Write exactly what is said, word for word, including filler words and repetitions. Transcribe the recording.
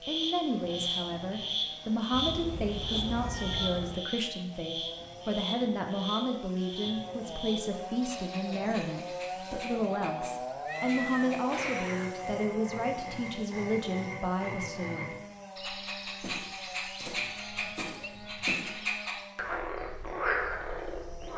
In many ways, however, the Mohammedan faith was not so pure as the Christian faith, for the heaven that Mohammed believed in was a place of feasting and merriment, but little else, and Mohammed also believed that it was right to teach his religion by the sword.